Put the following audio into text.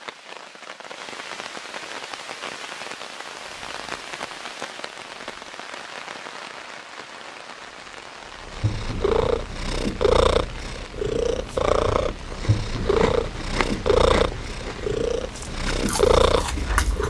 (no speech)